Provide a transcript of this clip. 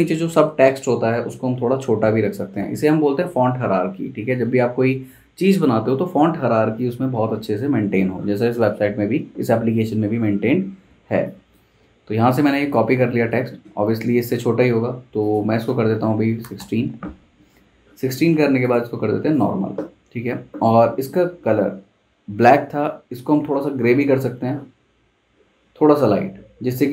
नीचे जो सब टेक्स्ट होता है उसको हम थोड़ा छोटा भी रख सकते हैं। इसे हम बोलते हैं फॉन्ट हायरार्की, ठीक है। जब भी आप कोई चीज़ बनाते हो तो फॉन्ट हायरार्की उसमें बहुत अच्छे से मेंटेन हो, जैसे इस वेबसाइट में भी, इस एप्लीकेशन में भी मेंटेन है। तो यहाँ से मैंने ये कॉपी कर लिया टेक्स्ट, ऑब्वियसली इससे छोटा ही होगा, तो मैं इसको कर देता हूँ भाई 16 करने के बाद इसको कर देते हैं नॉर्मल, ठीक है। और इसका कलर ब्लैक था, इसको हम थोड़ा सा ग्रे भी कर सकते हैं, थोड़ा सा लाइट, जिससे